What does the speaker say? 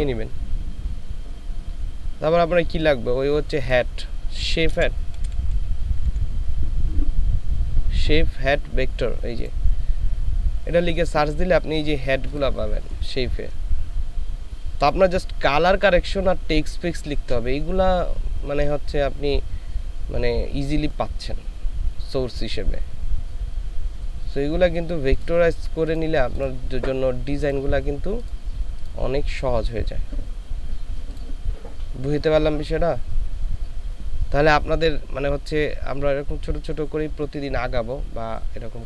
নেবেন। তারপর আপনার কি লাগবে, ওই হচ্ছে হ্যাট, শেপ হ্যাট ভেক্টর, এই যে এটা লিখে সার্চ দিলে আপনি এই যে হ্যাটগুলো পাবেন শেপে। তো আপনার জাস্ট কালার কারেকশন আর টেক্সট ফিক্স লিখতে হবে, এইগুলা মানে হচ্ছে আপনি মানে ইজিলি পাচ্ছেন সোর্স হিসেবে। সো এইগুলা কিন্তু ভেক্টরাইজ করে নিলে আপনার জন্য ডিজাইনগুলা কিন্তু অনেক সহজ হয়ে যায়। বুঝতে পারলাম বিষয়টা? তাহলে আপনাদের মানে হচ্ছে আমরা এরকম ছোট ছোট করে প্রতিদিন আগাবো বা এরকম